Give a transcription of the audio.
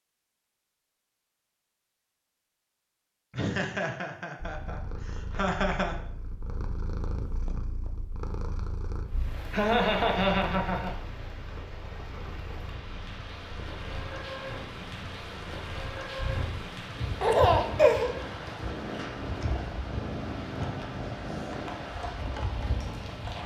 (no speech)